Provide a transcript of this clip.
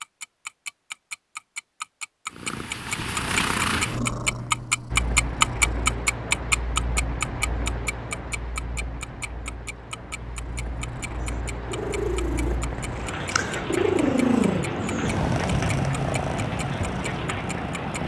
(no speech)